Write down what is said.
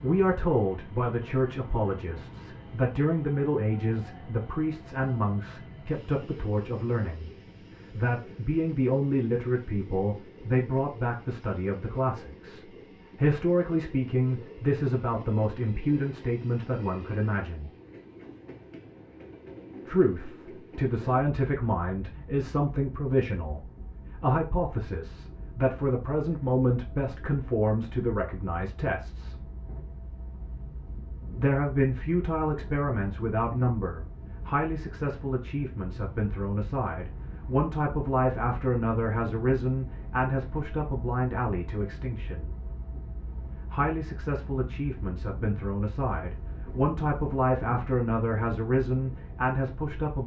We are told by the church apologists that during the Middle Ages the priests and monks kept up the torch of learning, that, being the only literate people, they brought back the study of the classics. Historically speaking, this is about the most impudent statement that one could imagine. Truth, to the scientific mind, is something provisional, a hypothesis that for the present moment best conforms to the recognized tests. There have been futile experiments without number. Highly successful achievements have been thrown aside. One type of life after another has arisen and has pushed up a blind alley to extinction. Highly successful achievements have been thrown aside. One type of life after another has arisen and has pushed up a